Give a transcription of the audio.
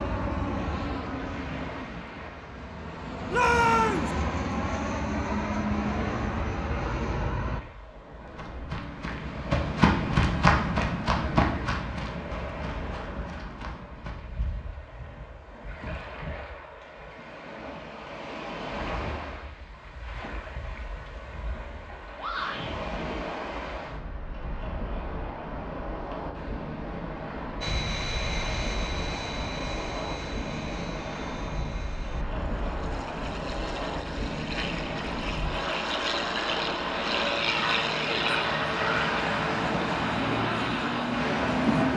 (no speech)